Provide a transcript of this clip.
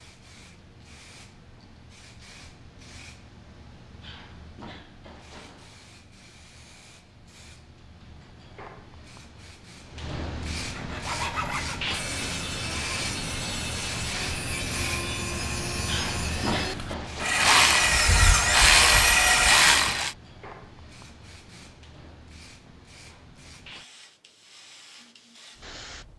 (no speech)